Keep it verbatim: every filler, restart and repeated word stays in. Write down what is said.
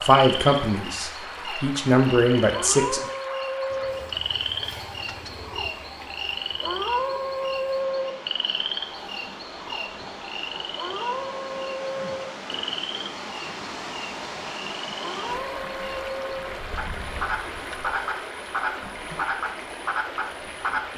five companies, each numbering but six.